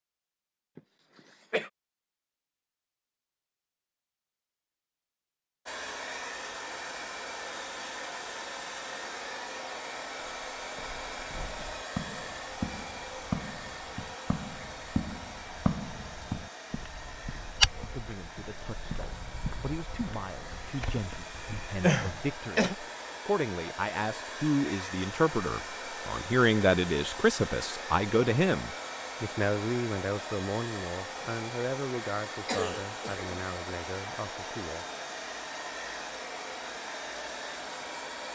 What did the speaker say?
Could bring him to the touchstone, but he was too mild, too gentle, intent on victory. Accordingly, I ask, who is the interpreter? On hearing that it is Chrysippus, I go to him. Miss Melville went out for a morning walk, and whoever regards his father having an hour's leisure ought to too walk.